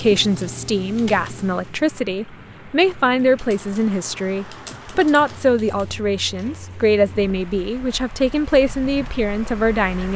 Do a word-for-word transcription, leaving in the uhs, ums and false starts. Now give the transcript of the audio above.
applications of steam, gas, and electricity may find their places in history, but not so the alterations, great as they may be, which have taken place in the appearance of our dining